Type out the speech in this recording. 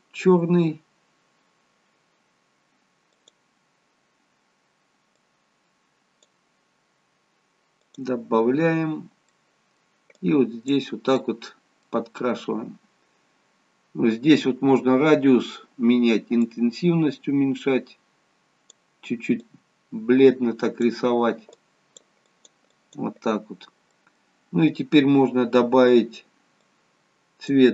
черный. Добавляем. И вот здесь вот так вот подкрашиваем. Здесь вот можно радиус менять, интенсивность уменьшать. Чуть-чуть бледно так рисовать. Вот так вот. Ну и теперь можно добавить цвет